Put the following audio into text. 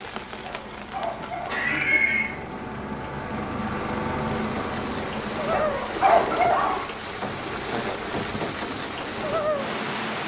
(no speech)